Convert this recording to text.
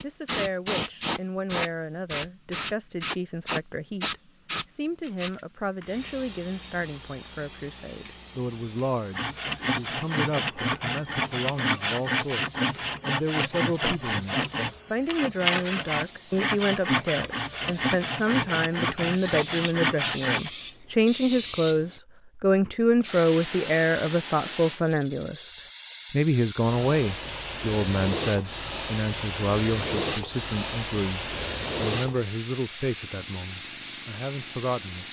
This affair which, in one way or another, disgusted Chief Inspector Heat, seemed to him a providentially given starting point for a crusade. Though it was large, it was cumbered up with domestic belongings of all sorts, and there were several people in it. Finding the drawing room dark, he went upstairs, and spent some time between the bedroom and the dressing room, changing his clothes, going to and fro with the air of a thoughtful funambulist. "Maybe he has gone away," the old man said, in answer to Alyosha's persistent inquiry. I remember his little face at that moment. I haven't forgotten it.